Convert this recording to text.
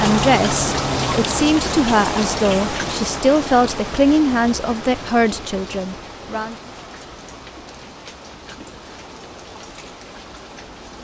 undressed, it seemed to her as though she still felt the clinging hands of the herd children round